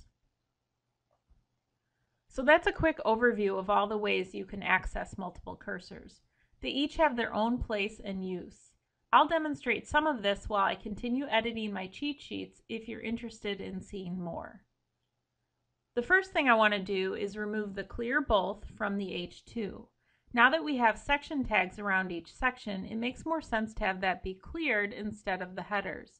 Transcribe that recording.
So that's a quick overview of all the ways you can access multiple cursors. They each have their own place and use. I'll demonstrate some of this while I continue editing my cheat sheets if you're interested in seeing more. The first thing I want to do is remove the clear both from the H2. Now that we have section tags around each section, it makes more sense to have that be cleared instead of the headers.